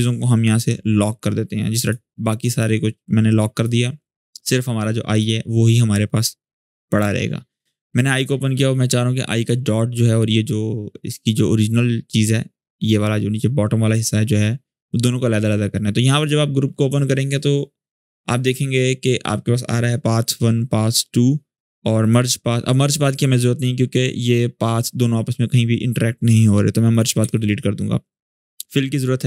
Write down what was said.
चीज़ों को हम यहाँ से लॉक कर देते हैं। जिस तरह बाकी सारे को मैंने लॉक कर दिया, सिर्फ हमारा जो आई है वो ही हमारे पास पड़ा रहेगा। मैंने आई को ओपन किया और मैं चाह रहा हूँ कि आई का डॉट जो है और ये जो इसकी जो ओरिजिनल चीज़ है, ये वाला जो नीचे बॉटम वाला हिस्सा है जो है, वो दोनों को अलग-अलग करना है। तो यहाँ पर जब आप ग्रुप को ओपन करेंगे तो आप देखेंगे कि आपके पास आ रहा है पाथ 1, पाथ 2 और मर्ज पाथ। अब मर्ज पाथ की हमें ज़रूरत नहीं क्योंकि ये पाथ दोनों आपस में कहीं भी इंटरेक्ट नहीं हो रहे, तो मैं मर्ज पाथ को डिलीट कर दूंगा। फिल की ज़रूरत है